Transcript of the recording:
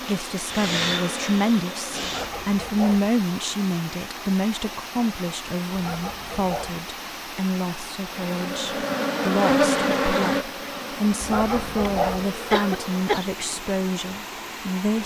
This discovery was tremendous, and from the moment she made it, the most accomplished of women faltered and lost her courage, lost her pluck, and saw before her the phantom of exposure. This